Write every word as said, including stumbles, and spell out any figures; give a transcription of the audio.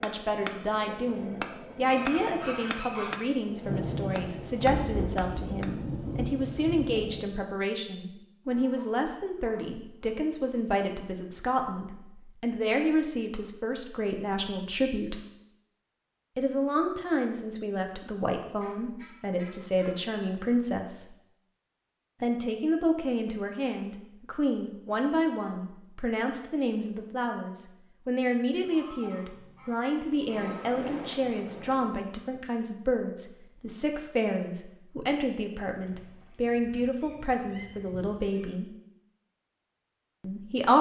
Much better to die Doom. The idea of giving public readings from his stories suggested itself to him, and he was soon engaged in preparation. When he was less than thirty, Dickens was invited to visit Scotland, and there he received his first great national tribute. It is a long time since we left the White Fawn, that is to say, the charming princess. Then taking the bouquet into her hand, the queen, one by one, pronounced the names of the flowers, when there immediately appeared, flying through the air in elegant chariots drawn by different kinds of birds, the six fairies, who entered the apartment, bearing beautiful presents for the little baby. He